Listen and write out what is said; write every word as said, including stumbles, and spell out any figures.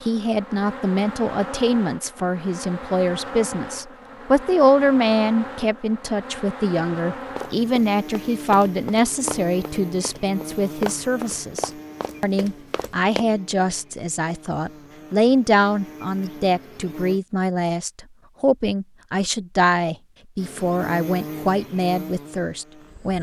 he had not the mental attainments for his employer's business. But the older man kept in touch with the younger, even after he found it necessary to dispense with his services. Morning, I had just, as I thought, lain down on the deck to breathe my last, hoping I should die before I went quite mad with thirst.